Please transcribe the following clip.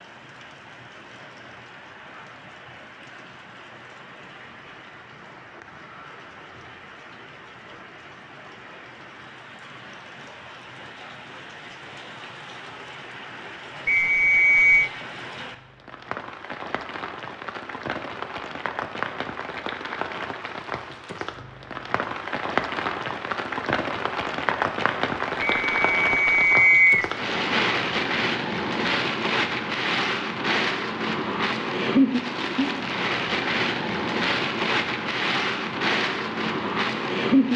(no speech)